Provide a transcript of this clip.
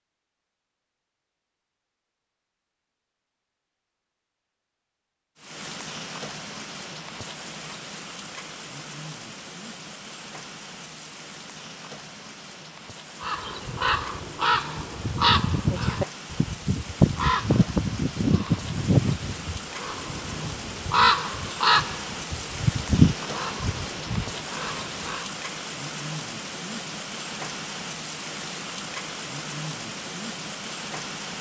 (no speech)